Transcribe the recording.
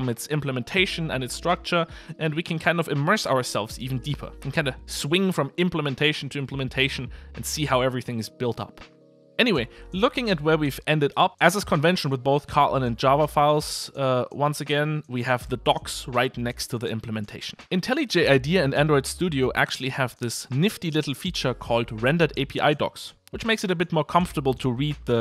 its implementation and its structure, and we can kind of immerse ourselves even deeper and kind of swing from implementation to implementation and see how everything is built up. Anyway, looking at where we've ended up, as is convention with both Kotlin and Java files, once again, we have the docs right next to the implementation. IntelliJ IDEA and Android Studio actually have this nifty little feature called rendered API docs, which makes it a bit more comfortable to read the